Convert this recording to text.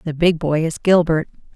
The big boy is Gilbert.